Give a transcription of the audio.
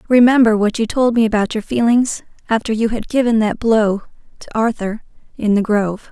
Remember what you told me about your feelings after you had given that blow to Arthur in the grove.